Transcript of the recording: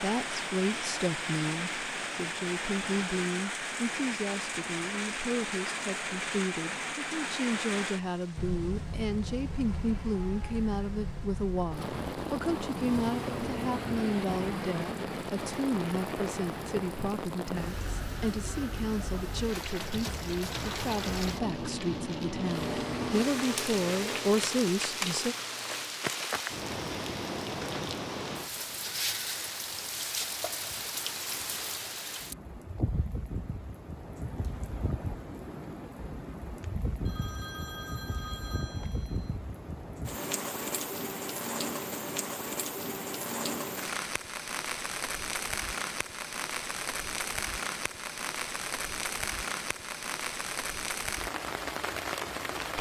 "That's great stuff, man," said Joe Pinkly Blue, enthusiastically when the protest had concluded. Teaching Georgia how to boo, and J. Pinkly Blue came out of it with a Y, while Coachy came out of it with a $500,000 debt, a 2.5% city property tax, and a city council that showed its propensity to travel on the back streets of the town. Never before or since the